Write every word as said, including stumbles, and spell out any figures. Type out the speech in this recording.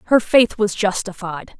Her faith was justified.